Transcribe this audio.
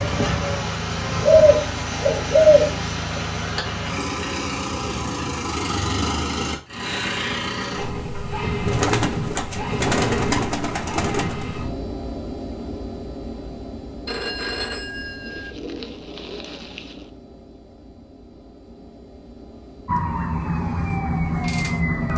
(no speech)